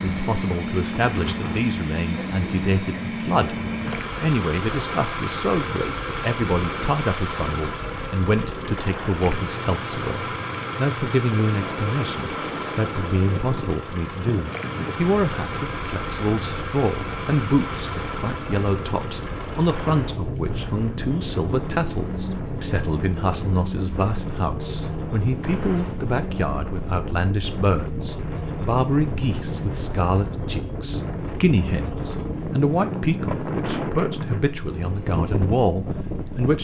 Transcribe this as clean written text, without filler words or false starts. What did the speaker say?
impossible to establish that these remains antedated the flood. Anyway, the disgust was so great that everybody tied up his bundle and went to take the waters elsewhere. As for giving you an explanation, that would be impossible for me to do. He wore a hat of flexible straw and boots with bright yellow tops, on the front of which hung 2 silver tassels. Settled in Hasselnoss's vast house, when he peopled the backyard with outlandish birds, Barbary geese with scarlet chicks, guinea hens, and a white peacock which perched habitually on the garden wall, and which